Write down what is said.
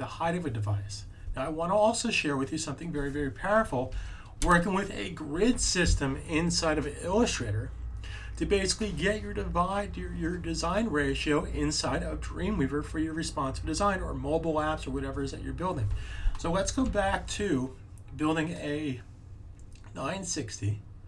the height of a device. Now I want to also share with you something very, very powerful, working with a grid system inside of Illustrator to basically get your design ratio inside of Dreamweaver for your responsive design or mobile apps or whatever it is that you're building. So let's go back to building a 960